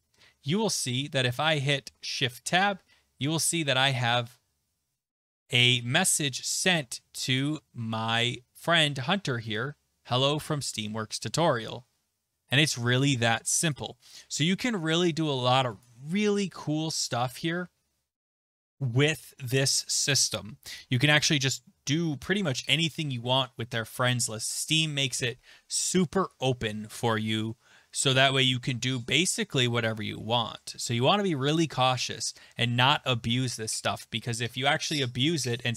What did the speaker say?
you will see that if I hit Shift-Tab, you will see that I have a message sent to my friend Hunter here, hello from Steamworks Tutorial. And it's really that simple. So you can really do a lot of really cool stuff here with this system. You can actually just do pretty much anything you want with their friends list. Steam makes it super open for you, so that way you can do basically whatever you want. So you want to be really cautious and not abuse this stuff, because if you actually abuse it and